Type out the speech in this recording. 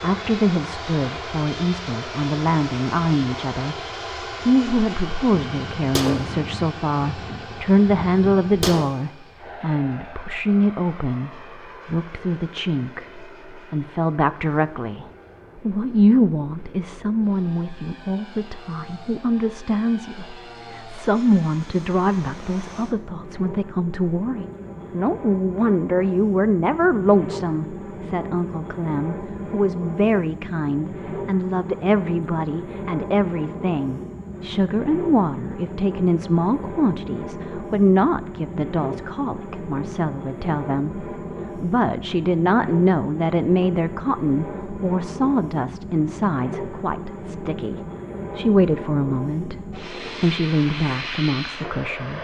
After they had stood far eastward on the landing eyeing each other, he who had proposed their carrying the search so far turned the handle of the door and, pushing it open, looked through the chink and fell back directly. What you want is someone with you all the time who understands you. Someone to drive back those other thoughts when they come to worry. No wonder you were never lonesome, said Uncle Clem, who was very kind and loved everybody and everything. Sugar and water, if taken in small quantities, would not give the dolls colic, Marcella would tell them. But she did not know that it made their cotton or sawdust insides quite sticky. She waited for a moment, and she leaned back amongst the cushions.